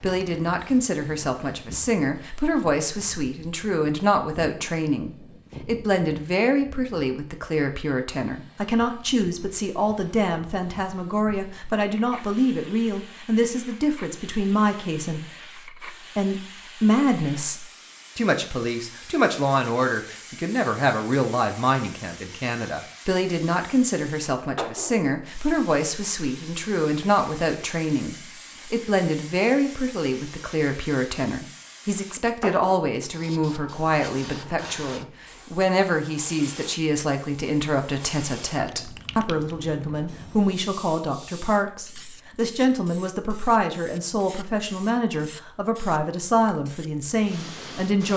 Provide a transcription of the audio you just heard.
Billy did not consider herself much of a singer, but her voice was sweet and true, and not without training. It blended very prettily with the clear, pure tenor. "I cannot choose but see all the damned phantasmagoria, but I do not believe it real. And this is the difference between my case and madness." "Too much police, too much law and order. You can never have a real live mining camp in Canada." Billy did not consider herself much of a singer, but her voice was sweet and true, and not without training. It blended very prettily with the clear, pure tenor. He is expected always to remove her quietly but effectually, whenever he sees that she is likely to interrupt a tête-à-tête. "Upper little gentleman, whom we shall call Dr. Parkes. This gentleman was the proprietor and sole professional manager of a private asylum for the insane, and enjoyed